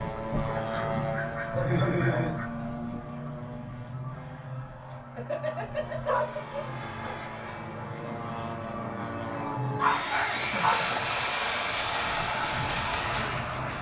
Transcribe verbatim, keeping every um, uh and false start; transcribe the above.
(no speech)